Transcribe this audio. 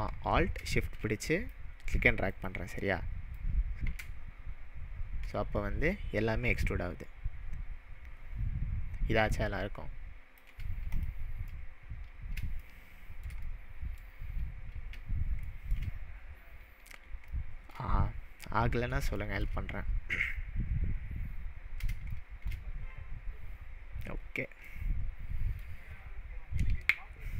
Alt shift பிடிச்சி click and track பண்ணுறேன் சரியா. ஸோ அப்போ வந்து எல்லாமே எக்ஸ்ட்ரூட் ஆகுது. இதாச்சும் எல்லாம் இருக்கும். ஆகலைன்னா சொல்லுங்கள், ஹெல்ப் பண்ணுறேன். ஓகே